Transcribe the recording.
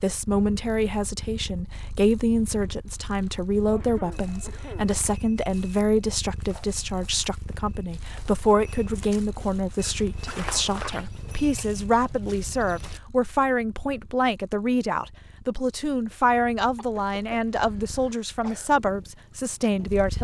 This momentary hesitation gave the insurgents time to reload their weapons, and a second and very destructive discharge struck the company before it could regain the corner of the street it shelter. Pieces rapidly served were firing point blank at the redoubt. The platoon firing of the line and of the soldiers from the suburbs sustained the artillery.